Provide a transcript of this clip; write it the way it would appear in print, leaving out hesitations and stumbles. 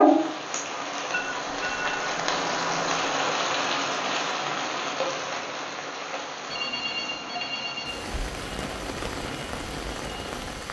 (no speech)